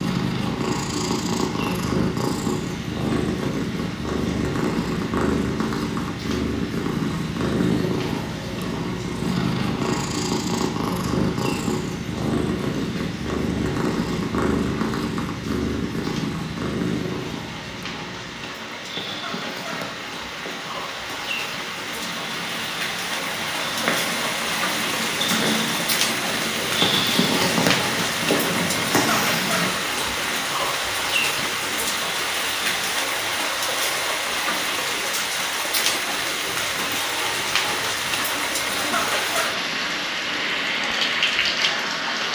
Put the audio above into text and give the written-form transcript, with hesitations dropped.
(no speech)